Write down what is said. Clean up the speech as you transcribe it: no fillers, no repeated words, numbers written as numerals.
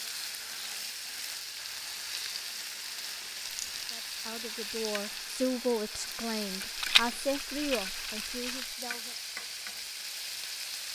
Out of the door, Zubo exclaimed, "Hace frío," and threw his velvet